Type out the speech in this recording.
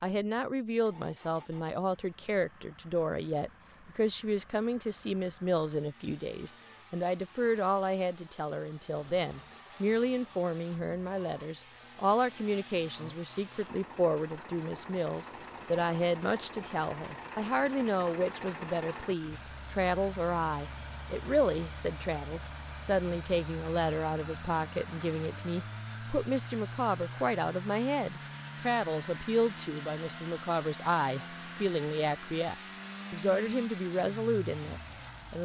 I had not revealed myself and my altered character to Dora yet, because she was coming to see Miss Mills in a few days, and I deferred all I had to tell her until then, merely informing her in my letters, all our communications were secretly forwarded through Miss Mills, that I had much to tell her. I hardly know which was the better pleased, Traddles or I. "It really," said Traddles, suddenly taking a letter out of his pocket and giving it to me, "put Mr. Micawber quite out of my head." Traddles, appealed to by Mrs. Micawber's eye, feelingly acquiesced, exhorted him to be resolute in this,